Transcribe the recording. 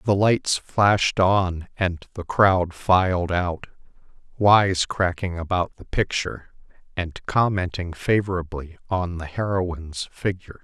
The lights flashed on, and the crowd filed out, wisecracking about the picture and commenting favorably on the heroine's figure.